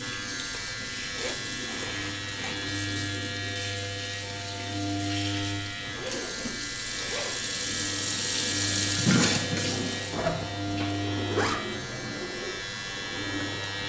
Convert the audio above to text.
(no speech)